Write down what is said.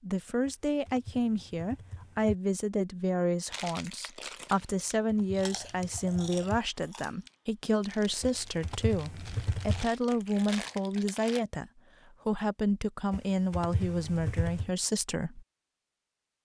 The first day I came here, I visited various haunts. After 7 years, I simply rushed at them. He killed her sister too, a peddler woman called Lizaveta, who happened to come in while he was murdering her sister.